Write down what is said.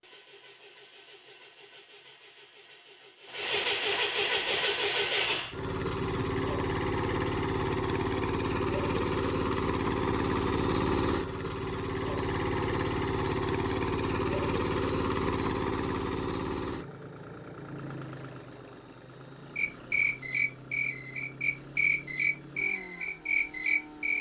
(no speech)